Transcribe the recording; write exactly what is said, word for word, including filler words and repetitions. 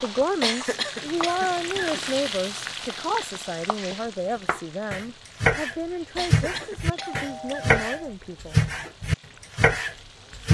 The Gormans, who are our nearest neighbors to Kaw Society, and we hardly ever see them, have been in trade just as much as these northern people.